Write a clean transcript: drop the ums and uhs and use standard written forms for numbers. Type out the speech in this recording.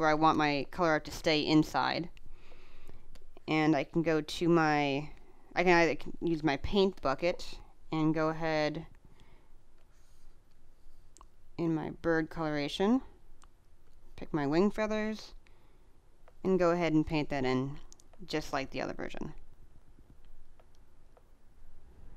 where I want my color art to stay inside. And I can go to I can either use my paint bucket and go ahead in my bird coloration, pick my wing feathers, and go ahead and paint that in just like the other version.